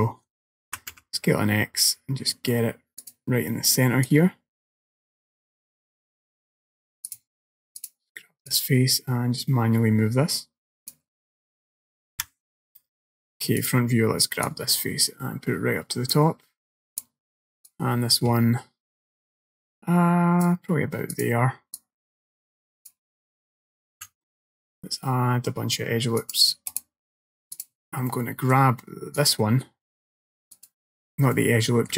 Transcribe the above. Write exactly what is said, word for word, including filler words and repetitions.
scale an X and just get it right in the center here. Grab this face and just manually move this. Okay, front view, let's grab this face and put it right up to the top. And this one, uh, probably about there. Let's add a bunch of edge loops. I'm going to grab this one, not the edge loop,